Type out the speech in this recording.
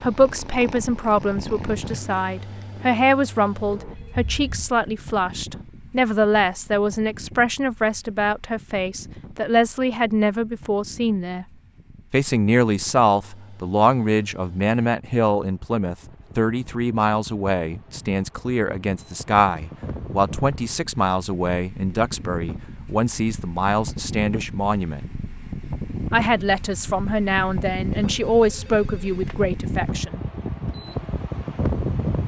Her books, papers, and problems were pushed aside. Her hair was rumpled, her cheeks slightly flushed. Nevertheless, there was an expression of rest about her face that Leslie had never before seen there. Facing nearly south, the long ridge of Manomet Hill in Plymouth, 33 miles away, stands clear against the sky, while 26 miles away, in Duxbury, one sees the Miles Standish Monument. I had letters from her now and then, and she always spoke of you with great affection.